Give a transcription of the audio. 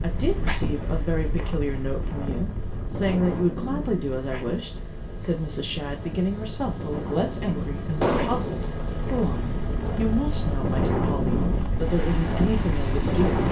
I did receive a very peculiar note from you, saying that you would gladly do as I wished, said Mrs. Shadd, beginning herself to look less angry and more puzzled. Go on. You must know, my dear Pauline, that there isn't anything I would do